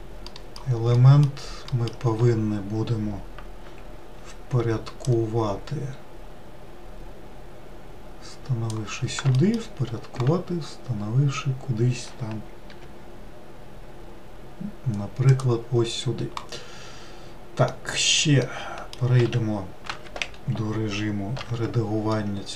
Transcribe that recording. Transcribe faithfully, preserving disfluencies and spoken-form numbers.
елемент ми повинні будемо впорядкувати, встановивши сюди, впорядкувати, встановивши кудись там, наприклад, ось сюди. Так, ще перейдемо до режиму редагування